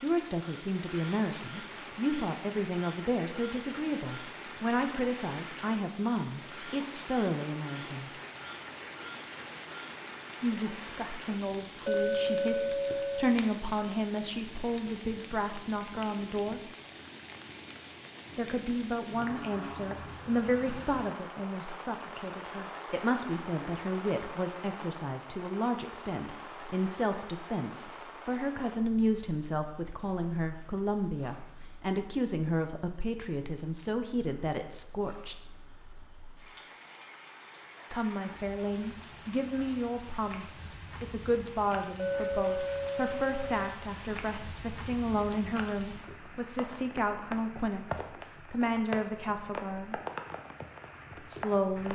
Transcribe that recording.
Yours doesn't seem to be American. You thought everything over there so disagreeable. When I criticize, I have mine. It's thoroughly American. You disgusting old fool, she hissed, turning upon him as she pulled the big brass knocker on the door. There could be but one answer, and the very thought of it almost suffocated her. It must be said that her wit was exercised to a large extent in self-defense, for her cousin amused himself with calling her Columbia and accusing her of a patriotism so heated that it scorched. Come, my fair lady, give me your promise. It's a good bargain for both. Her first act after breakfasting alone in her room was to seek out Colonel Quinnox, commander of the castle guard. Slowly,